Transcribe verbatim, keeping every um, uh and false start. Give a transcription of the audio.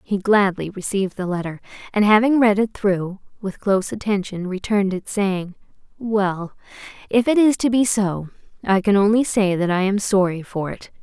He gladly received the letter, and having read it through, with close attention returned it, saying, "Well, if it is to be so, I can only say that I am sorry for it.